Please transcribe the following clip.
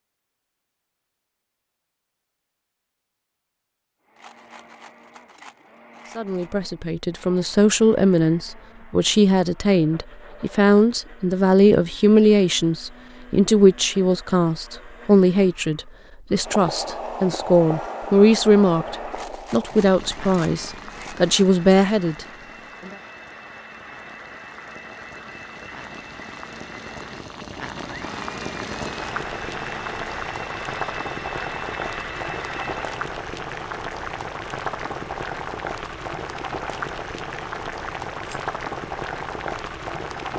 Suddenly precipitated from the social eminence which he had attained, he found in the valley of humiliations into which he was cast only hatred, distrust, and scorn. Maurice remarked, not without surprise, that she was bareheaded.